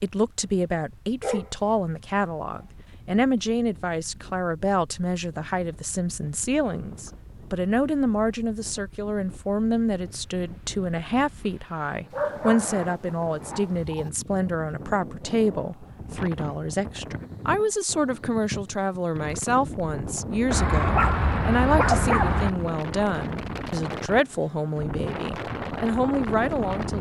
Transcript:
It looked to be about 8 feet tall in the catalog, and Emma Jane advised Clara Bell to measure the height of the Simpson ceilings, but a note in the margin of the circular informed them that it stood 2.5 feet high when set up in all its dignity and splendor on a proper table, $3 extra. I was a sort of commercial traveler myself once, years ago, and I like to see the thing well done. It was a dreadful homely baby, and homely right along till